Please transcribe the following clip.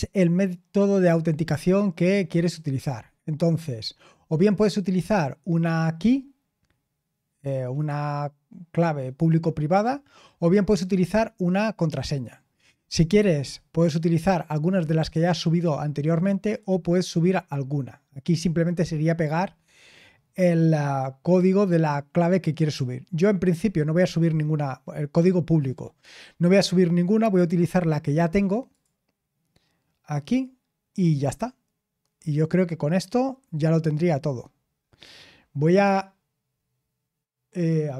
el método de autenticación que quieres utilizar. Entonces, o bien puedes utilizar una key, una clave público-privada, o bien puedes utilizar una contraseña. Si quieres, puedes utilizar algunas de las que ya has subido anteriormente o puedes subir alguna. Aquí simplemente sería pegar el código de la clave que quieres subir. Yo en principio no voy a subir ninguna, el código público. No voy a subir ninguna, voy a utilizar la que ya tengo aquí y ya está. Y yo creo que con esto ya lo tendría todo. Voy a ver